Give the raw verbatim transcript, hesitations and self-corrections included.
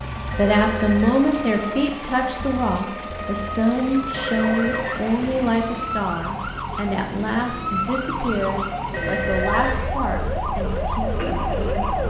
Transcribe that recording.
but at the moment their feet touched the rock, the sun shone only like a star, and at last disappeared like the last spark in a piece of wood.